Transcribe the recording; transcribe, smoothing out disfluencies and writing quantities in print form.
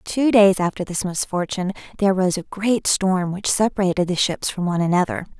2 days after this misfortune, there arose a great storm which separated the ships from one another.